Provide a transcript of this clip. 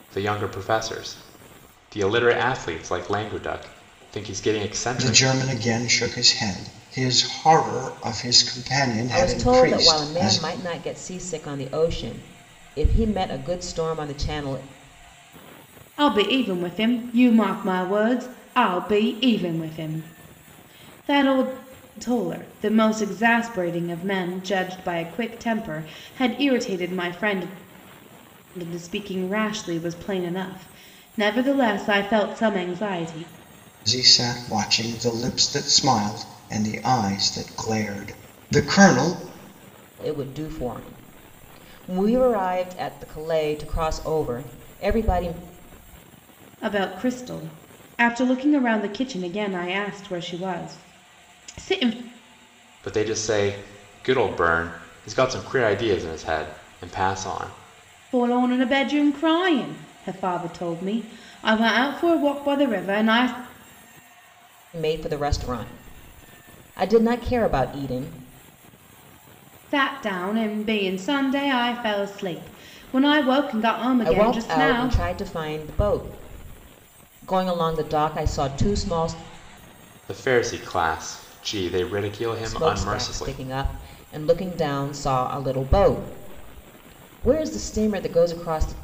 the younger professors. The illiterate athletes like Langueduc think he's getting eccentric. The German again shook his head. His horror of his companion had increased. I was told that while a man might not get seasick on the ocean, if he met a good storm on the channel... I'll be even with him. You mark my words. I'll be even with him. That old Toller, the most exasperating of men, judged by a quick temper, had irritated my friend, and the speaking rashly was plain enough. Nevertheless, I felt some anxiety. As he sat watching the lips that smiled and the eyes that glared, the colonel... It would do for him. When we arrived at the Calais to cross over, everybody... About Crystal. After looking around the kitchen again, I asked where she was. Sitting... But they just say, good old Byrne, he's got some queer ideas in his head, and pass on. Forlorn in a bedroom crying, her father told me. I went out for a walk by the river, and I... made for the restaurant. I did not care about eating. Sat down, and being Sunday, I fell asleep. When I woke and got home again just now... I walked out and tried to find the boat. Going along the dock, I saw two small... The Pharisee class. Gee, they ridicule him unmercifully. Sticking up, and looking down, saw a little boat. Where is the steamer that goes across the...